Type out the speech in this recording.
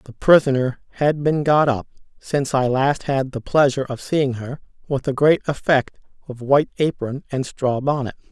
The prisoner had been got up, since I last had the pleasure of seeing her, with a great effect of white apron and straw bonnet.